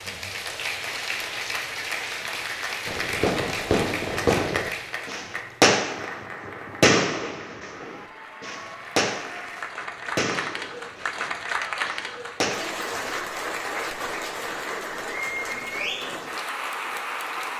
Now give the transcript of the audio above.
(no speech)